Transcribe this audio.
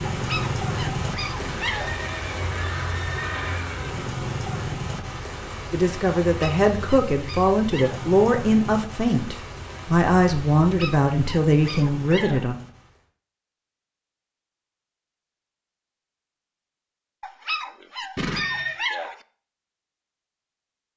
We discovered that the head cook had fallen to the floor in a faint. My eyes wandered about until they became riveted on